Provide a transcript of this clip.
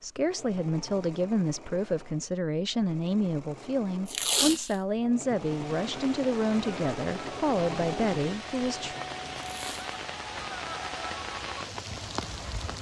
Scarcely had Matilda given this proof of consideration and amiable feeling when Sally and Zebby rushed into the room together, followed by Betty, who was